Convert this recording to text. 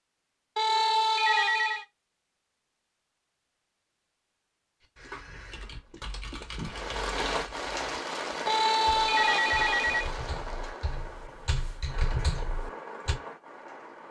(no speech)